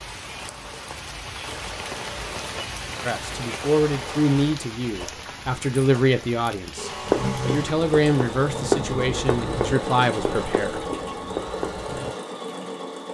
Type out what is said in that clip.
Press to be forwarded through me to you after delivery at the audience. But your telegram reversed the situation. Its reply was prepared.